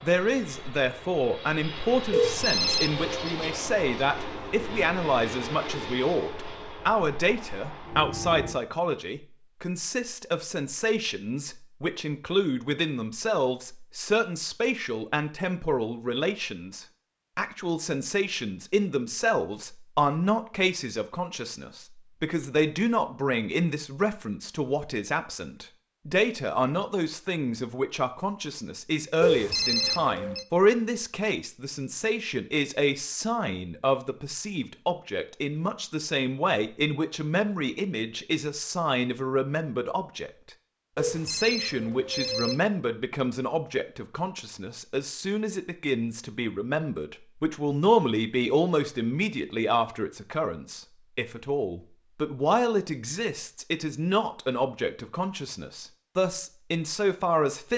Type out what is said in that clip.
There is, therefore, an important sense in which we may say that, if we analyze as much as we ought, our data, outside psychology, consist of sensations which include within themselves certain spatial and temporal relations. Actual sensations in themselves are not cases of consciousness, because they do not bring in this reference to what is absent. Data are not those things of which our consciousness is earliest in time, for in this case the sensation is a sign of the perceived object in much the same way in which a memory image is a sign of a remembered object. A sensation which is remembered becomes an object of consciousness as soon as it begins to be remembered, which will normally be almost immediately after its occurrence, if at all. But while it exists, it is not an object of consciousness. Thus, insofar as